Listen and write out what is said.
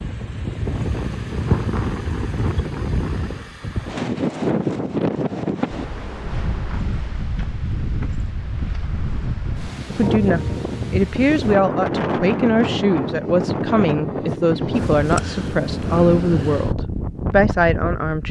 Could do nothing. It appears we all ought to quake in our shoes at what's coming if those people are not suppressed all over the world. By side on armchair.